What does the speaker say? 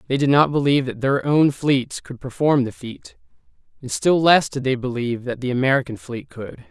They did not believe that their own fleets could perform the feat, and still less did they believe that the American fleet could.